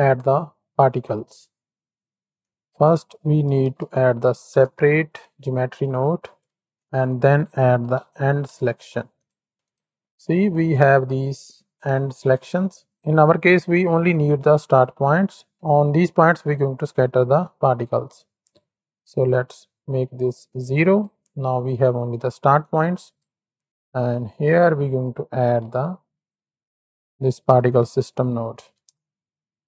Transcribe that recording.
add the particles. First we need to add the separate geometry node and then add the end selection. See, we have these end selections. In our case we only need the start points. On these points we are going to scatter the particles. So let's make this 0. Now we have only the start points, and here we are going to add this particle system node.